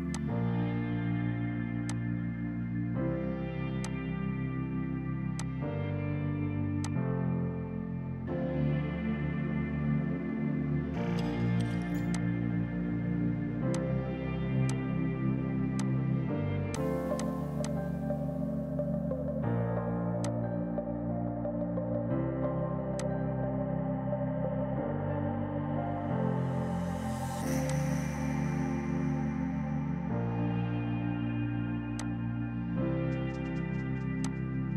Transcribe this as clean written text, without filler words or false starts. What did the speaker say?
(no speech)